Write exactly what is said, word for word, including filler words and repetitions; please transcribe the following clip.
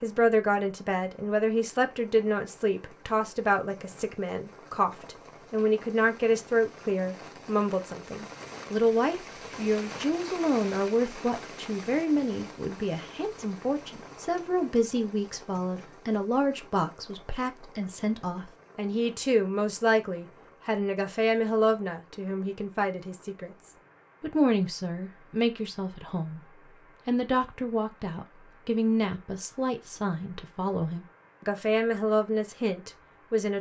His brother got into bed, and whether he slept or did not sleep, tossed about like a sick man, coughed, and when he could not get his throat clear, mumbled something. "Little wife, your jewels alone are worth what to very many would be a handsome fortune." Several busy weeks followed, and a large box was packed and sent off. And he too, most likely, had an Agafea Mihalovna to whom he confided his secrets. "Good morning, sir. Make yourself at home." And the doctor walked out, giving Nap a slight sign to follow him. Agafea Mihalovna's hint was in a